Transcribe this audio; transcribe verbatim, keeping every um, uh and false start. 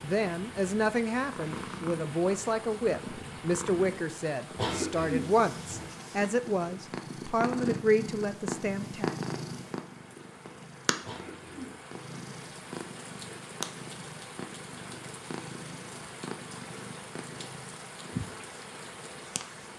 Then, as nothing happened, with a voice like a whip, Mister Wicker said, "Start at once." As it was, Parliament agreed to let the stamp tap.